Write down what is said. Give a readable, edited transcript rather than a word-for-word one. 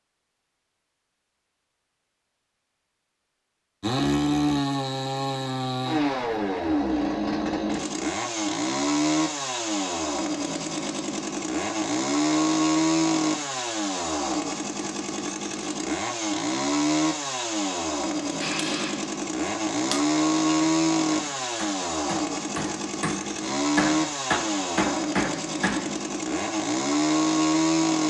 (no speech)